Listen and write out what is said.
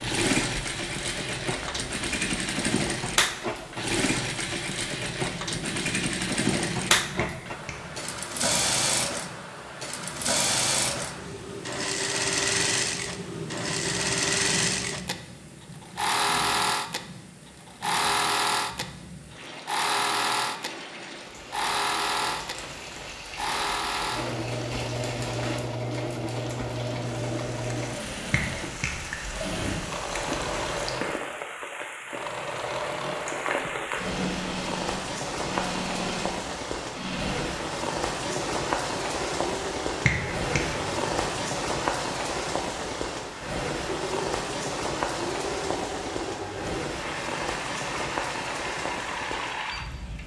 (no speech)